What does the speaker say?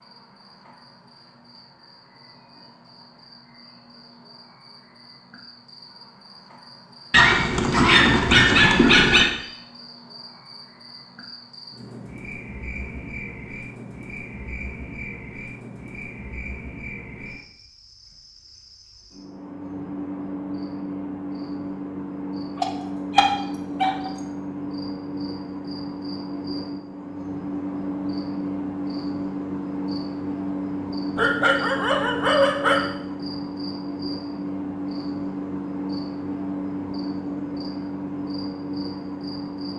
(no speech)